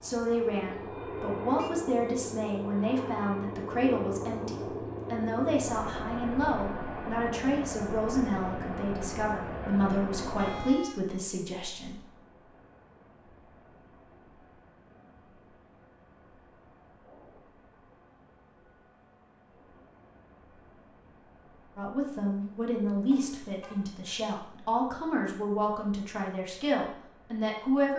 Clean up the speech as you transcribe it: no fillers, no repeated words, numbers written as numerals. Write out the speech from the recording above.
So they ran. But what was their dismay when they found that the cradle was empty, and though they sought high and low, not a trace of Rosanella could they discover. The mother was quite pleased with this suggestion. Brought with them would in the least fit into the shell. All comers were welcome to try their skill, and that whoever